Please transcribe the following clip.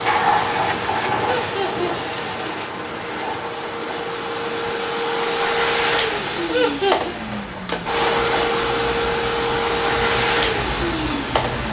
(no speech)